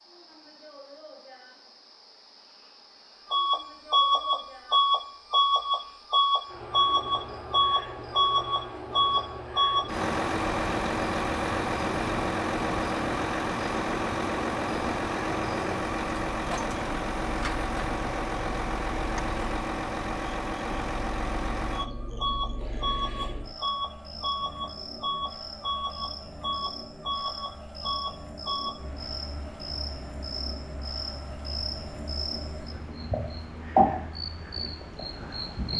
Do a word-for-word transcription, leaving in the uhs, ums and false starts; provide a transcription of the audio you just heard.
(no speech)